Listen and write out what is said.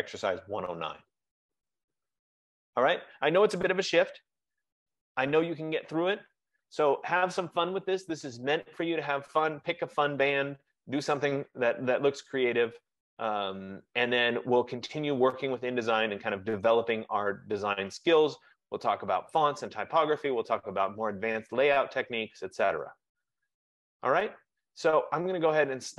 exercise 109. All right, I know it's a bit of a shift. I know you can get through it. So have some fun with this. This is meant for you to have fun. Pick a fun band, do something that looks creative. And then we'll continue working with InDesign and kind of developing our design skills. We'll talk about fonts and typography. We'll talk about more advanced layout techniques, etc. All right, so I'm going to go ahead and stop.